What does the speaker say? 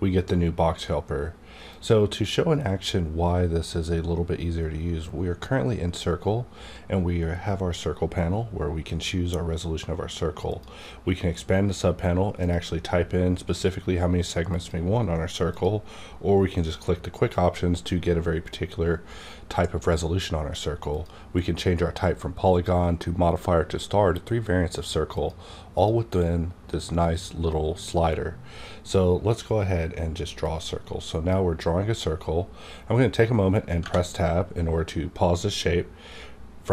we get the new box helper. So to show in action why this is a little bit easier to use, we are currently in Circle, and we have our Circle panel where we can choose our resolution of our circle. We can expand the subpanel and actually type in specifically how many segments we want on our circle, or we can just click the quick options to get a very particular type of resolution on our circle. We can change our type from polygon to modifier to star to 3 variants of circle, all within this nice little slider. So let's go ahead and just draw a circle. So now we're drawing a circle. I'm going to take a moment and press tab in order to pause this shape.